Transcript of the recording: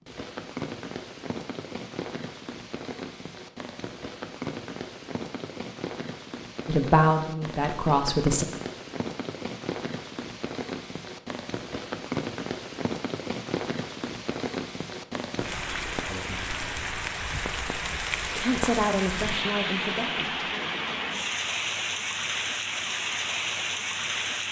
To bow to meet that cross where the sun. Can't set out on a fresh life and forget.